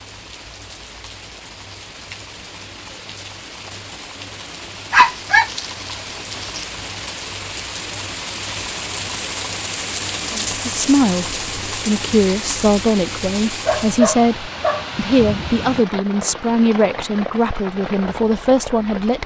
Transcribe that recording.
He smiled in a curious, sardonic way as he said, and here the other demon sprang erect and grappled with him before the first one had let